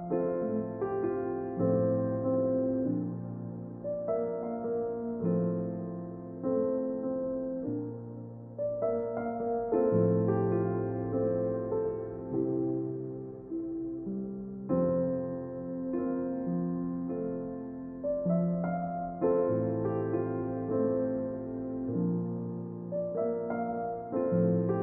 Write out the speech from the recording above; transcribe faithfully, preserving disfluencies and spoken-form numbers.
(no speech)